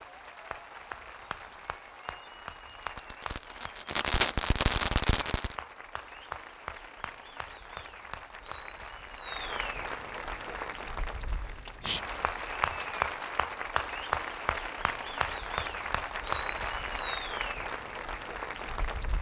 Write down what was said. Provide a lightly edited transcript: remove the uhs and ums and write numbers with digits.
(no speech)